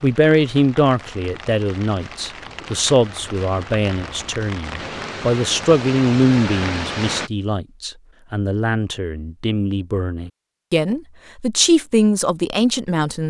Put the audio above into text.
We buried him darkly at dead of night, the sods with our bayonets turning, by the struggling moonbeam's misty light, and the lantern dimly burning. Again, the chieftains of the ancient mountains